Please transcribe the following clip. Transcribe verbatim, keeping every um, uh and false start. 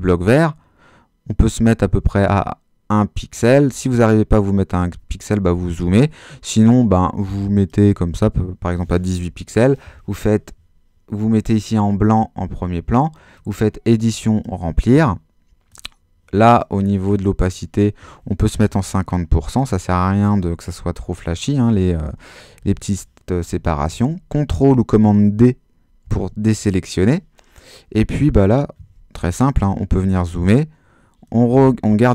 bloc vert. On peut se mettre à peu près à un pixel. Si vous n'arrivez pas à vous mettre à un pixel, bah vous zoomez. Sinon, bah, vous mettez comme ça, par exemple à dix-huit pixels. Vous faites, vous mettez ici en blanc en premier plan. Vous faites édition, remplir. Là, au niveau de l'opacité, on peut se mettre en cinquante pour cent. Ça ne sert à rien de, que ça soit trop flashy, hein, les, euh, les petites euh, séparations. contrôle ou commande D pour désélectionner. Et puis, bah là, très simple, hein, on peut venir zoomer. On, re, on garde